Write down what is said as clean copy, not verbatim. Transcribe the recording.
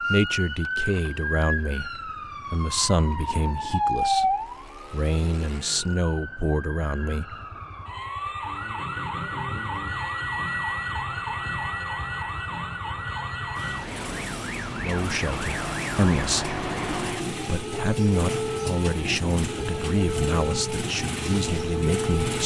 Nature decayed around me, and the sun became heatless. Rain and snow poured around me. No shelter, endless. But have you not already shown a degree of malice that should reasonably make me